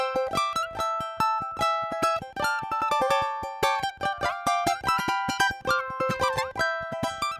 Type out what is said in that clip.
(no speech)